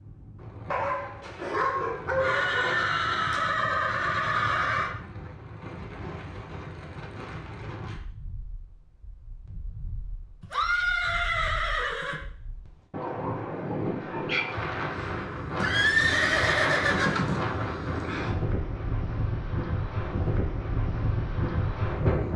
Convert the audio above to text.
(no speech)